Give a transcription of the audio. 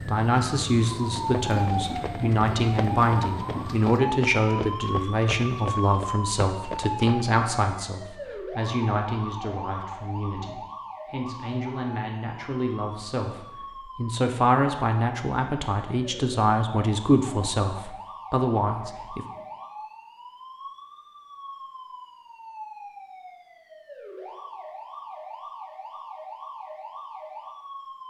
Dionysius uses the terms uniting and binding in order to show the derivation of love from self to things outside self, as uniting is derived from unity. Hence, angel and man naturally love self, insofar as by natural appetite each desires what is good for self. Otherwise,